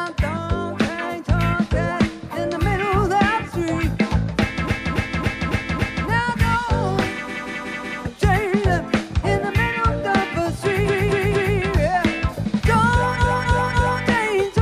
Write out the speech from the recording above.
(no speech)